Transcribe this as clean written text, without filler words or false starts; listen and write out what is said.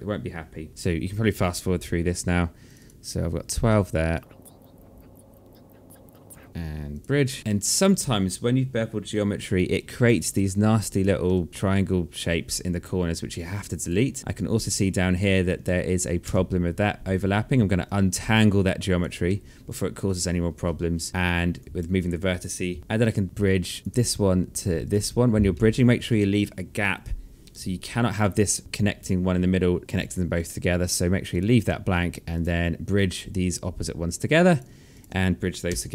It won't be happy. So you can probably fast forward through this now. So I've got 12 there. And bridge. And sometimes when you've beveled geometry, it creates these nasty little triangle shapes in the corners which you have to delete. I can also see down here that there is a problem with that overlapping. I'm going to untangle that geometry before it causes any more problems, and with moving the vertice. And then I can bridge this one to this one. When you're bridging, make sure you leave a gap. So you cannot have this connecting one in the middle, connecting them both together. So make sure you leave that blank and then bridge these opposite ones together and bridge those together.